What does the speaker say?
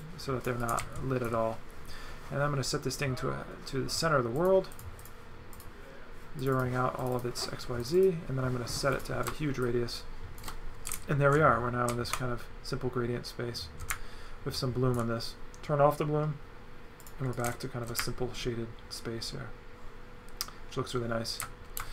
so that they're not lit at all. And I'm going to set this thing to the center of the world, zeroing out all of its XYZ, and then I'm going to set it to have a huge radius. And there we are. We're now in this kind of simple gradient space with some bloom on this. Turn off the bloom, and we're back to kind of a simple shaded space here, which looks really nice.